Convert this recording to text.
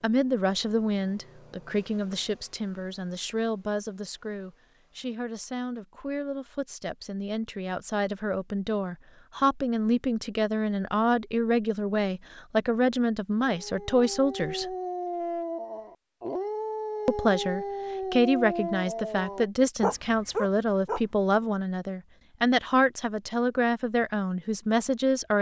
Amid the rush of the wind, the creaking of the ship's timbers, and the shrill buzz of the screw, she heard a sound of queer little footsteps in the entry outside of her open door, hopping and leaping together in an odd, irregular way, like a regiment of mice or toy soldiers. With pleasure, Katy recognized the fact that distance counts for little if people love one another, and that hearts have a telegraph of their own whose messages are